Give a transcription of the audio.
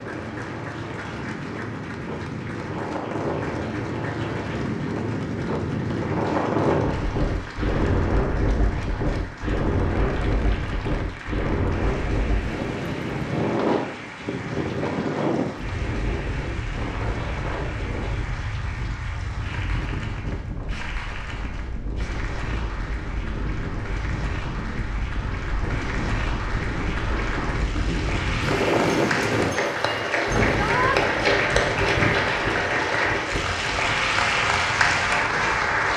(no speech)